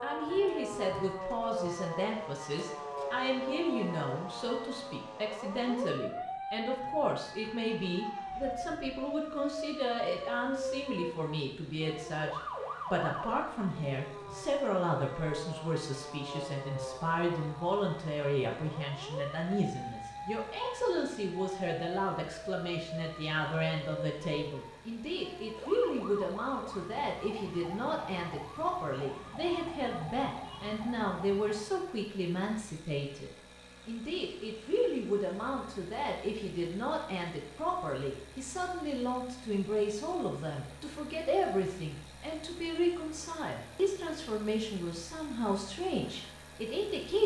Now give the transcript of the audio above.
I'm here, he said with pauses and emphasis. I am here, you know, so to speak, accidentally. And of course, it may be that some people would consider it unseemly for me to be at such. But apart from her, several other persons were suspicious and inspired involuntary apprehension and uneasiness. Your Excellency, was heard a loud exclamation at the other end of the table. Indeed, it really would amount to that if he did not end it properly. They had held back, and now they were so quickly emancipated. Indeed, it really would amount to that if he did not end it properly. He suddenly longed to embrace all of them, to forget everything, and to be reconciled. His transformation was somehow strange. It indicated